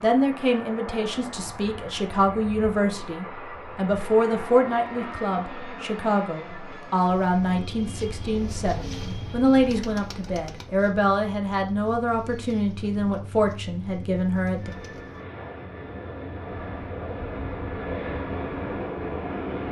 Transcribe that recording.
Then there came invitations to speak at Chicago University and before the Fortnightly Club, Chicago, all around 1916-17. When the ladies went up to bed, Arabella had had no other opportunity than what fortune had given her at